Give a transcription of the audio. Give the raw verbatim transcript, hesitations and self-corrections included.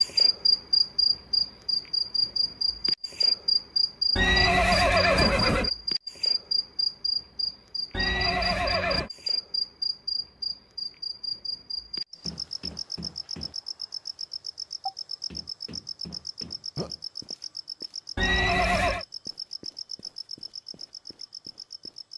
(no speech)